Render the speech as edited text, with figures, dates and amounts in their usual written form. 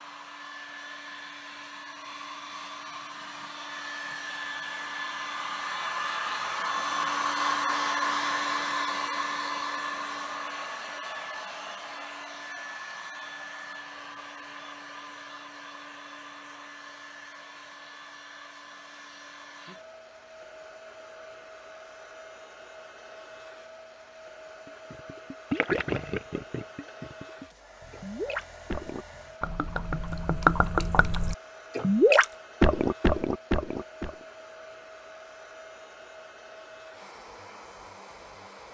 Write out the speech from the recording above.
(no speech)